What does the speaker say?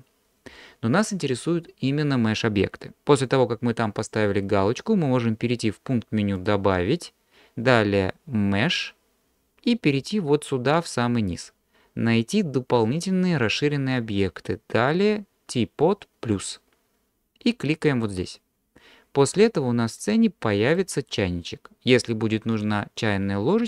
Но нас интересуют именно mesh-объекты. После того, как мы там поставили галочку, мы можем перейти в пункт меню «Добавить», далее «Mesh» и перейти вот сюда в самый низ. Найти дополнительные расширенные объекты, далее T-Pod+. И кликаем вот здесь. После этого у нас в сцене появится чайничек. Если будет нужна чайная ложечка,